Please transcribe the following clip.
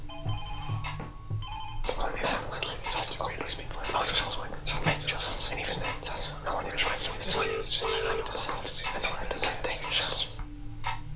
And even then, no one tries to